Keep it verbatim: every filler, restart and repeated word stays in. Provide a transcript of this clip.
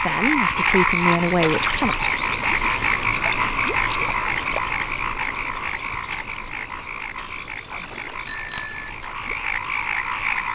Then, after treating me in a way which cannot